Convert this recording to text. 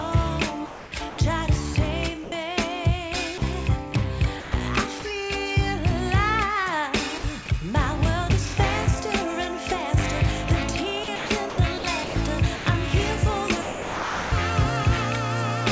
(no speech)